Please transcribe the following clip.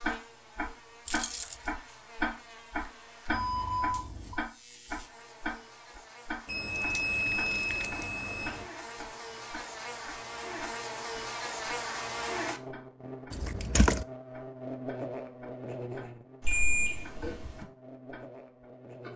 (no speech)